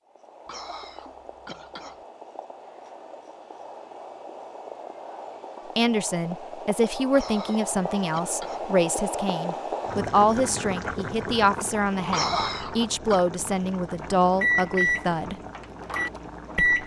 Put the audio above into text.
Anderson, as if he were thinking of something else, raised his cane. With all his strength, he hit the officer on the head, each blow descending with a dull, ugly thud.